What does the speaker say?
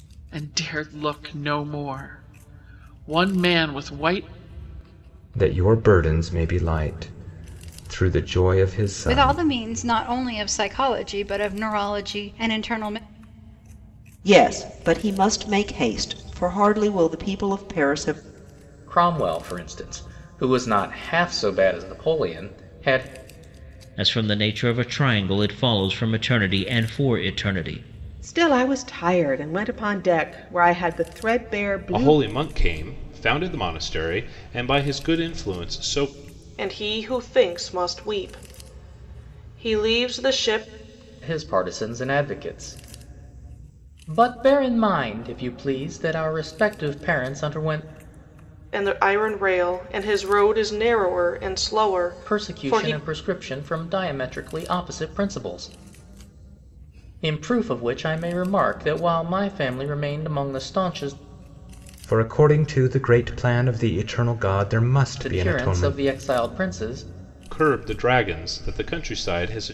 and dared look no more. One man with white, that your burdens may be light, through the joy of his Son. With all the means not only of psychology, but of neurology and internal... Yes, but he must make haste, for hardly will the people of Paris have... Cromwell, for instance, who was not half so bad as Napoleon, had... As from the nature of a triangle it follows from eternity and for eternity. Still I was tired, and went upon deck, where I had the threadbare blue... A holy monk came, founded the monastery, and by his good influence so... And he who thinks must weep. He leaves the ship... His partisans and advocates. But bear in mind, if you please, that our respective parents underwent... And the iron rail, and his road is narrower and slower... Persecution and prescription from diametrically opposite principles. In proof of which I may remark that while my family remained among the staunchest... For according to the great plan of the eternal God, there must be an atonement... of the exiled princes... Curb the dragons that the countryside has...